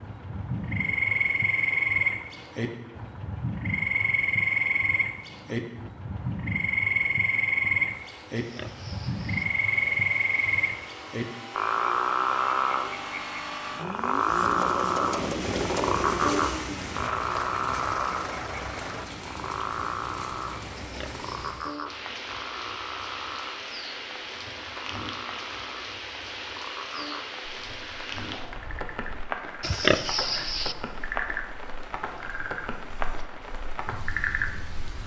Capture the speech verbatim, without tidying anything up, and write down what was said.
Eight. Eight. Eight. Eight.